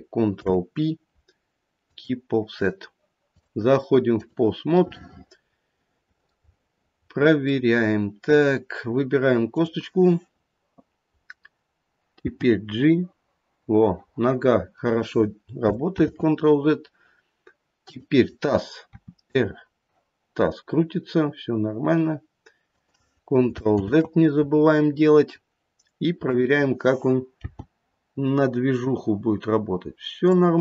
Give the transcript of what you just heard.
Ctrl-P, Keep Offset. Заходим в Pose Mode. Проверяем. Так, выбираем косточку. Теперь G. О, нога хорошо работает. Ctrl-Z. Теперь таз. R. Таз крутится. Все нормально. Ctrl-Z не забываем делать. И проверяем, как он на движуху будет работать. Все нормально.